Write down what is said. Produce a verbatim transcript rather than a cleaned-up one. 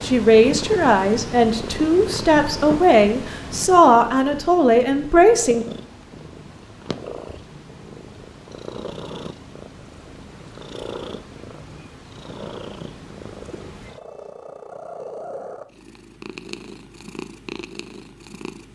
She raised her eyes, and two steps away saw Anatole embracing.